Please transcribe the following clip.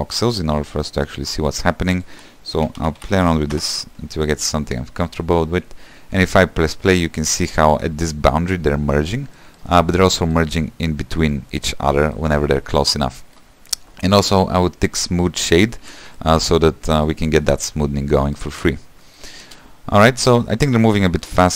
voxels in order for us to actually see what's happening. So I'll play around with this until I get something I'm comfortable with. And if I press play, you can see how at this boundary they're merging, but they're also merging in between each other whenever they're close enough. And also I would tick smooth shade so that we can get that smoothing going for free. Alright, so I think they're moving a bit fast.